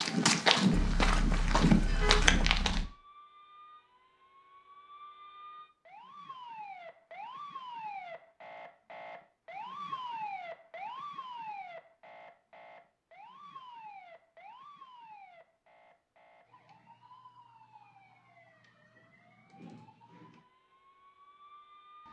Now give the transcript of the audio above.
(no speech)